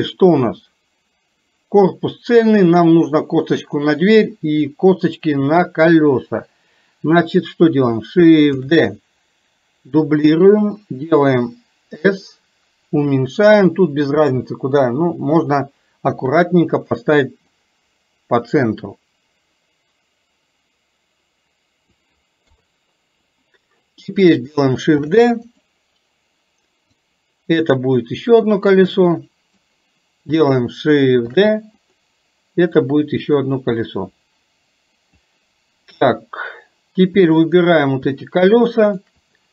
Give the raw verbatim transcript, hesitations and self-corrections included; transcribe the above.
Что у нас? Корпус цельный, нам нужно косточку на дверь и косточки на колеса. Значит, что делаем? Shift-D. Дублируем, делаем S, уменьшаем. Тут без разницы куда. Ну, можно аккуратненько поставить по центру. Теперь делаем Shift-D. Это будет еще одно колесо. Делаем Shift-D. Это будет еще одно колесо. Так, теперь выбираем вот эти колеса.